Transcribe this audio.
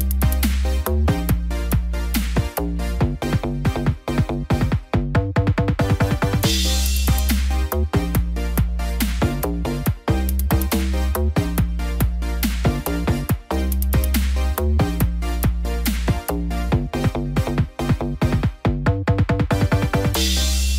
(no speech)